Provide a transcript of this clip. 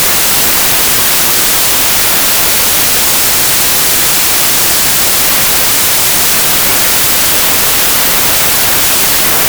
(no speech)